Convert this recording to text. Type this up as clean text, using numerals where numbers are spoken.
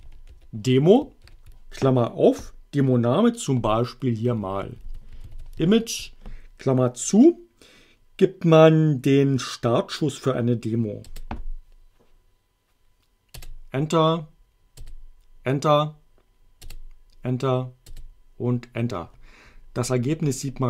Demo, Klammer auf, Demoname zum Beispiel hier mal Image, Klammer zu, gibt man den Startschuss für eine Demo. Enter, Enter, Enter und Enter. Das Ergebnis sieht man